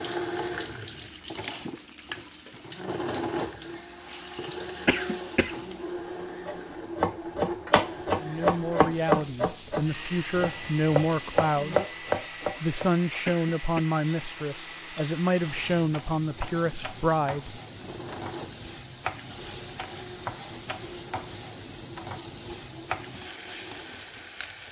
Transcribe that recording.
No more reality. In the future, no more clouds. The sun shone upon my mistress, as it might have shone upon the purest bride.